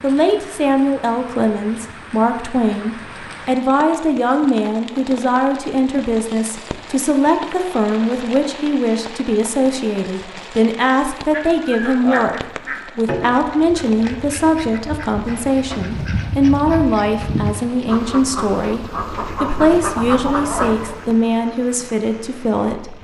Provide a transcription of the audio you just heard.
The late Samuel L. Clemens, Mark Twain, advised a young man who desired to enter business to select the firm with which he wished to be associated, then ask that they give him work, without mentioning the subject of compensation. In modern life, as in the ancient story, the place usually seeks the man who is fitted to fill it.